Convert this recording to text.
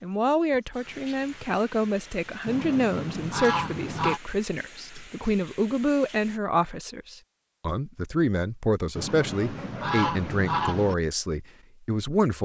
and while we are torturing them, Calico must take 100 gnomes and search for the escaped prisoners, the Queen of Oogaboo and her officers. The 3 men, Porthos especially, ate and drank gloriously. It was wonderful